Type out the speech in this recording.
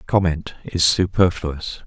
comment is superfluous.